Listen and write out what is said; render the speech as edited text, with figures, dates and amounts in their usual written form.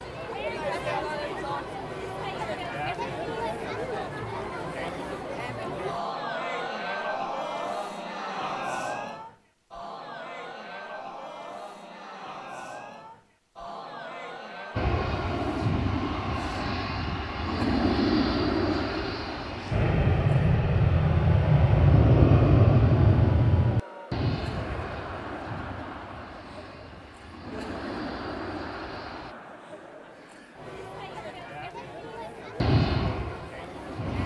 (no speech)